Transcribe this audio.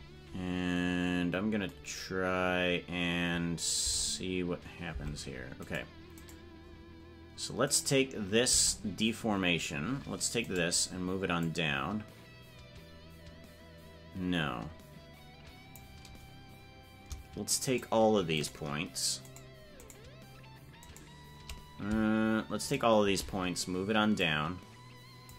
And I'm gonna try and see what happens here. Okay. So let's take this deformation. Let's take this and move it on down. No. Let's take all of these points. Let's take all of these points, move it on down.